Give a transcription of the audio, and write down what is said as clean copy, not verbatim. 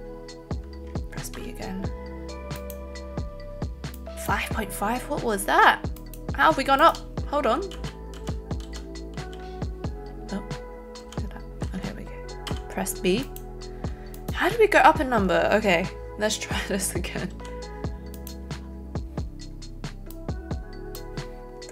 Press B again. 5.5, what was that? How have we gone up? Hold on. Oh, okay, we go. Press B. How did we go up a number? Okay, let's try this again.